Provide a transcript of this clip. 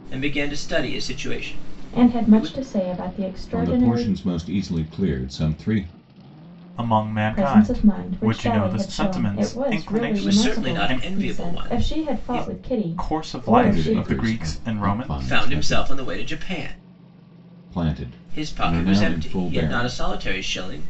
and began to study his situation. And had much to say about the extraordinary... On the portions most easily cleared, some 3... among mankind, would you know the sentiments, inclinations, was certainly not an enviable one. If she had fought with Kitty, course of life of the Greeks and Romans, found himself on the way to Japan. Planted. His pocket was empty. He had not a solitary shilling,